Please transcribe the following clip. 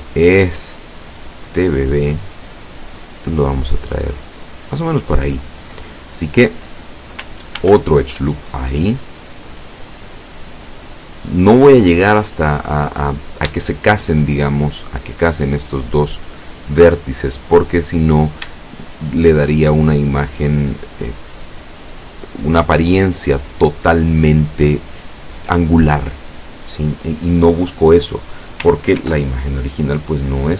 este bebé lo vamos a traer más o menos por ahí. Así que otro edge loop ahí. No voy a llegar hasta a que se casen, digamos, a que casen estos dos vértices, porque si no le daría una imagen, una apariencia totalmente angular, ¿sí? Y no busco eso, porque la imagen original pues no es